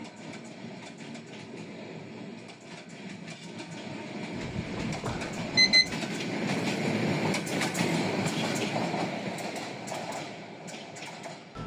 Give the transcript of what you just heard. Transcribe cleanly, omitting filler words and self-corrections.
(no speech)